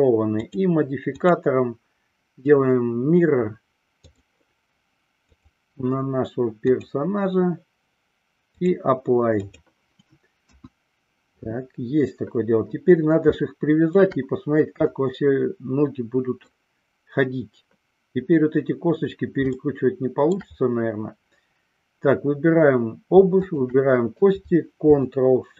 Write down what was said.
И модификатором делаем mirror на нашего персонажа и apply. Так, есть такое дело. Теперь надо же их привязать и посмотреть, как вообще ноги будут ходить. Теперь вот эти косточки перекручивать не получится, наверное. Так, выбираем обувь, выбираем кости, Ctrl